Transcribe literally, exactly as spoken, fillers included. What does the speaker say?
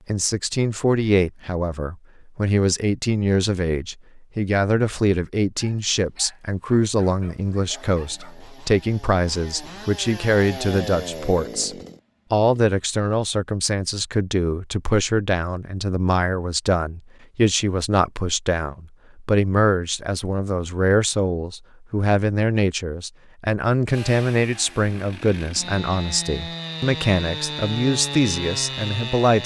In sixteen forty-eight, however, when he was eighteen years of age, he gathered a fleet of eighteen ships and cruised along the English coast, taking prizes which he carried to the Dutch ports. All that external circumstances could do to push her down into the mire was done, yet she was not pushed down, but emerged as one of those rare souls who have in their natures an uncontaminated spring of goodness and honesty. The mechanics amused Theseus and Hippolyta